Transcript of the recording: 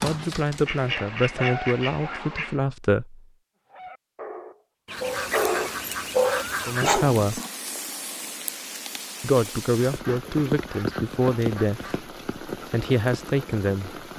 What the planter. Bursting into a loud, fit of laughter. So much power. God to carry off your 2 victims before their death. And he has taken them.